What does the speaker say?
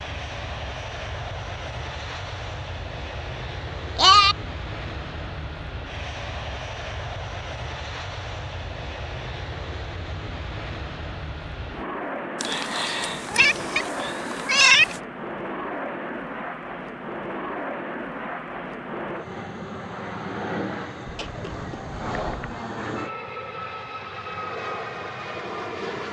(no speech)